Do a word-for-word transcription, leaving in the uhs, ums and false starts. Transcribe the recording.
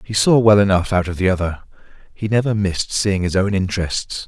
He saw well enough out of the other. He never missed seeing his own interests.